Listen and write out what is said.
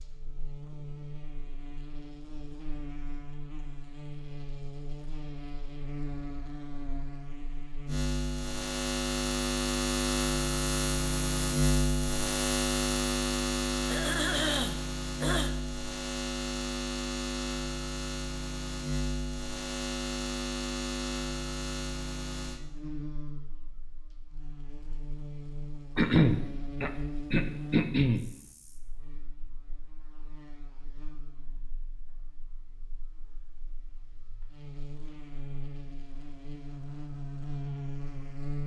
(no speech)